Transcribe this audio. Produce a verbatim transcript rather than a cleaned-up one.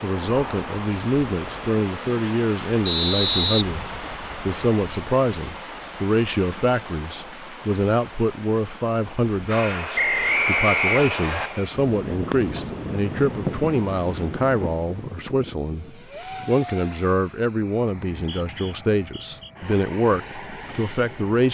The resultant of these movements during the thirty years ending in nineteen hundred is somewhat surprising. The ratio of factories with an output worth five hundred dollars to population has somewhat increased. In a trip of twenty miles in Tyrol or Switzerland, one can observe every one of these industrial stages been at work to affect the ratio